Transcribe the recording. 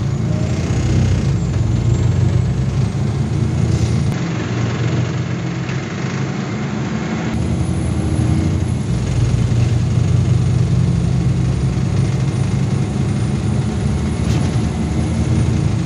(no speech)